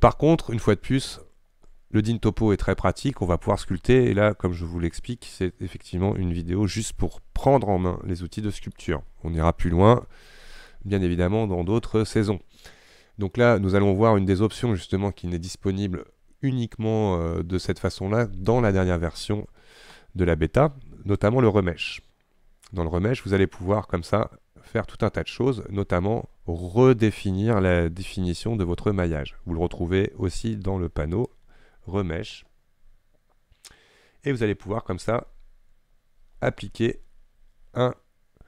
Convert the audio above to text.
Par contre, une fois de plus, le Dyntopo est très pratique, on va pouvoir sculpter, et là, comme je vous l'explique, c'est effectivement une vidéo juste pour prendre en main les outils de sculpture. On ira plus loin, bien évidemment, dans d'autres saisons. Donc là, nous allons voir une des options, justement, qui n'est disponible uniquement de cette façon-là dans la dernière version de la bêta, notamment le remesh. Dans le remesh, vous allez pouvoir, comme ça, faire tout un tas de choses, notamment redéfinir la définition de votre maillage. Vous le retrouvez aussi dans le panneau remesh. Et vous allez pouvoir, comme ça, appliquer un